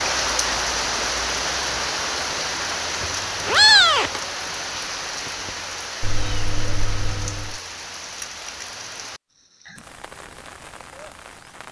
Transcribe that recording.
(no speech)